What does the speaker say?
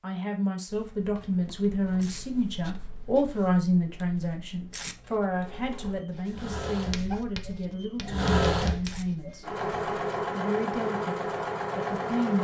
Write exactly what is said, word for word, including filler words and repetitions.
I have myself the documents with her own signature authorising the transaction, for I've had to let the bankers see them in order to get a little time for loan payments. Very delicate, but the Queen